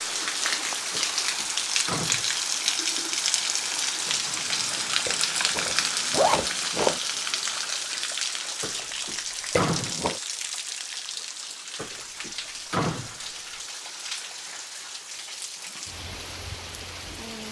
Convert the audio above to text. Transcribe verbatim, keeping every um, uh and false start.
(no speech)